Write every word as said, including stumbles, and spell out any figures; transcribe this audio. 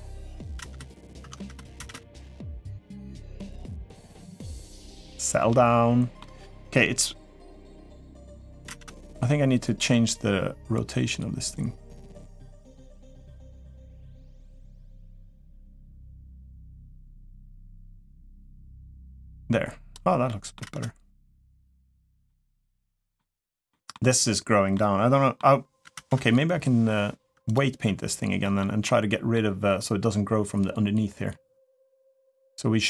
Settle down. Okay, it's... I think I need to change the rotation of this thing. There. Oh, that looks a bit better. This is growing down. I don't know. Oh, okay, maybe I can uh, weight paint this thing again then and try to get rid of uh, so it doesn't grow from the underneath here. So we